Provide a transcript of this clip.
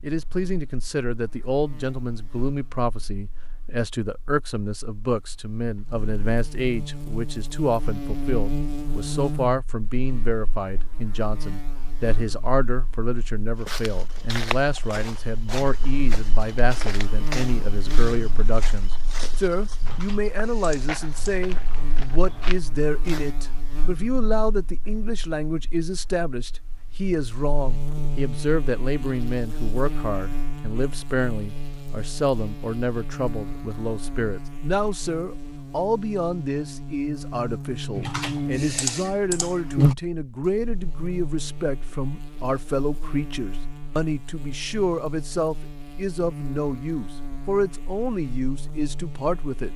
It is pleasing to consider that the old gentleman's gloomy prophecy as to the irksomeness of books to men of an advanced age, which is too often fulfilled, was so far from being verified in Johnson that his ardor for literature never failed, and his last writings had more ease and vivacity than any of his earlier productions. Sir, you may analyze this and say, what is there in it? But if you allow that the English language is established, he is wrong. He observed that laboring men who work hard and live sparingly are seldom or never troubled with low spirits. Now, sir, all beyond this is artificial, and is desired in order to obtain a greater degree of respect from our fellow creatures. Money, to be sure, of itself is of no use, for its only use is to part with it.